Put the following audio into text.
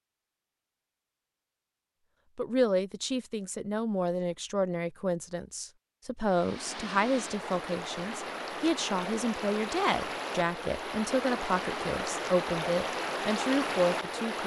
But really, the chief thinks it no more than an extraordinary coincidence. Suppose, to hide his defalcations, he had shot his employer dead, jacket, and took out a pocket case, opened it, and drew forth the 2